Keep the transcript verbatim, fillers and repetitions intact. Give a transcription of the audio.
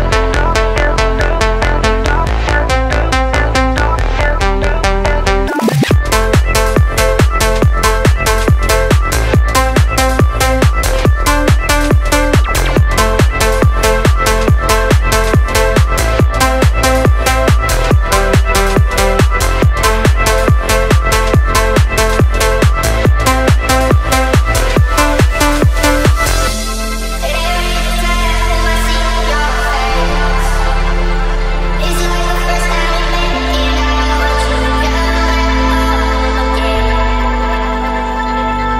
(no speech)